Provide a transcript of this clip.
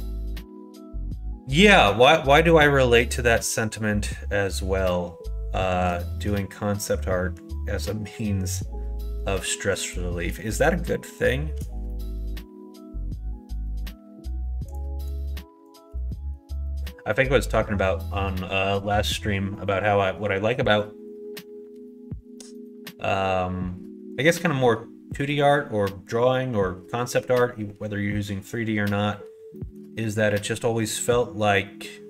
Yeah, why do I relate to that sentiment as well? Doing concept art as a means of stress relief. Is that a good thing? I think I was talking about on last stream about how what I like about I guess kind of more 2D art or drawing or concept art, whether you're using 3D or not, is that it just always felt like